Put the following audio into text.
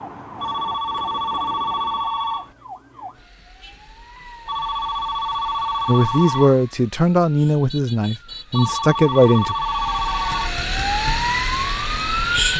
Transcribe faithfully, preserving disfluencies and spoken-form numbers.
And with these words, he turned on Nina with his knife and stuck it right into her.